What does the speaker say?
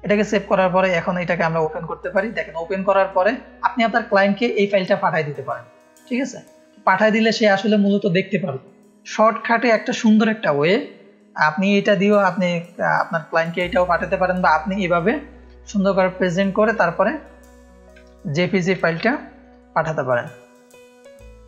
এটাকে সেভ করার পরে এখন এটাকে আমরা ওপেন করতে পারি। দেখেন ওপেন করার পরে আপনি আপনার ক্লায়েন্টকে এই ফাইলটা পাঠিয়ে দিতে পারেন, ঠিক আছে? পাঠিয়ে দিলে সে আসলে মূলত দেখতে পারবে। শর্টকাটে একটা সুন্দর একটা ওয়ে, আপনি এটা দিয়েও আপনি আপনার ক্লায়েন্টকে এটাও পাঠাতে পারেন, বা আপনি এভাবে সুন্দর করে প্রেজেন্ট করে তারপরে জেপিজি ফাইলটা পাঠাতে পারেন।